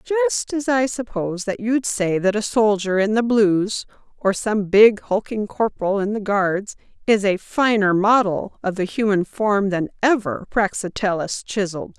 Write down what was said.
Just as I suppose that you'd say that a soldier in the Blues, or some big hulking corporal in the Guards, is a finer model of the human form than ever Praxiteles chiseled.